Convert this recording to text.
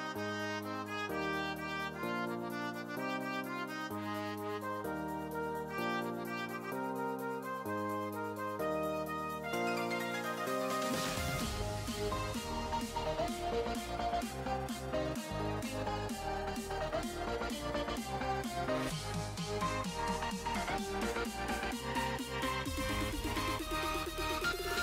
(no speech)